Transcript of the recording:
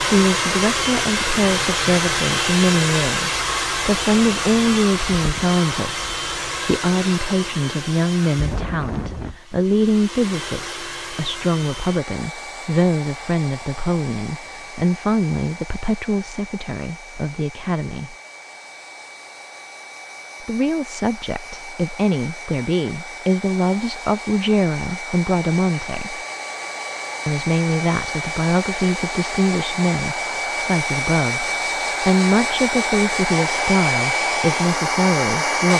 He was the director of the Paris Observatory for many years, the friend of all European scientists, the ardent patron of young men of talent, a leading physicist, a strong Republican, though the friend of Napoleon, and finally the perpetual secretary of the Academy. The real subject, if any there be, is the loves of Ruggiero and Bradamante, and is mainly that of the biographies of distinguished men, cited above, and much of the felicity of style is necessarily lost.